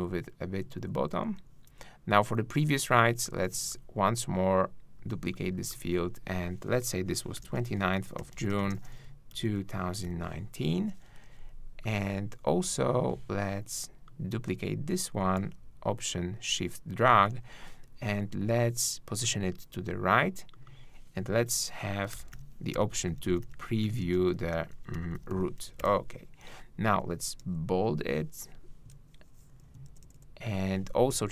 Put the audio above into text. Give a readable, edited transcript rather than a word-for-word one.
move it a bit to the bottom. Now for the previous writes, let's once more duplicate this field, and let's say this was 29th of June 2019. And also let's duplicate this one, Option Shift Drag, and let's position it to the right, and let's have the option to preview the root. Okay, now let's bold it, and also